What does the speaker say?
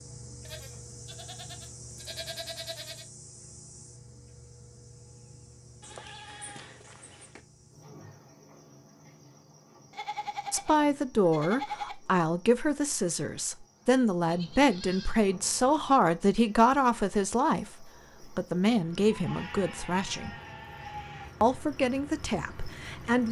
By the door, I'll give her the scissors. Then the lad begged and prayed so hard that he got off with his life, but the man gave him a good thrashing. All forgetting the tap, and